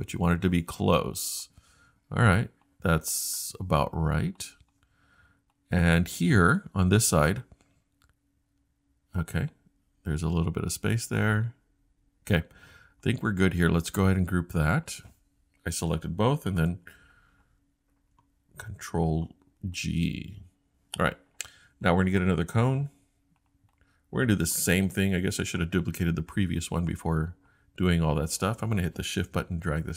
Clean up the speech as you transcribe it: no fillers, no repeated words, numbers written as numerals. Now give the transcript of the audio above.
but you want it to be close. All right, that's about right. And here on this side, okay, there's a little bit of space there. Okay, I think we're good here. Let's go ahead and group that. I selected both and then Control G. All right, now we're gonna get another cone. We're gonna do the same thing. I guess I should have duplicated the previous one before doing all that stuff. I'm gonna hit the Shift button, drag this